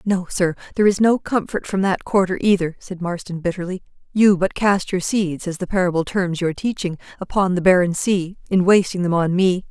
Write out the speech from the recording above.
"No, sir, there is no comfort from that quarter either," said Marston bitterly. "You but cast your seeds, as the parable terms your teaching, upon the barren sea, in wasting them on me.